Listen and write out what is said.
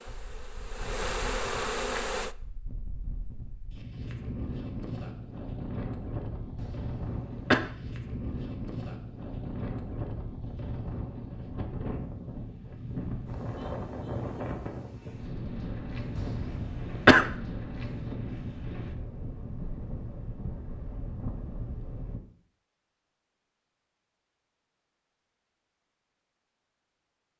(no speech)